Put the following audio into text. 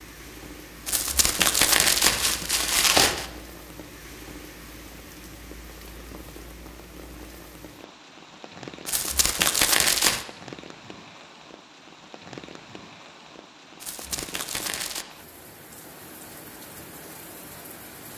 (no speech)